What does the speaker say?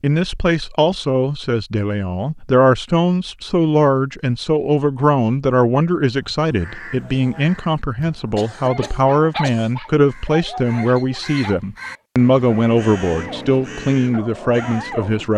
In this place also, says De Leon, there are stones so large and so overgrown that our wonder is excited, it being incomprehensible how the power of man could have placed them where we see them. And Mugga went overboard, still clinging to the fragments of his